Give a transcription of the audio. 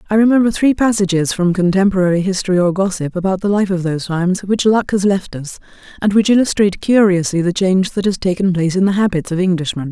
I remember 3 passages from contemporary history or gossip about the life of those times which luck has left us, and which illustrate curiously the change that has taken place in the habits of Englishmen.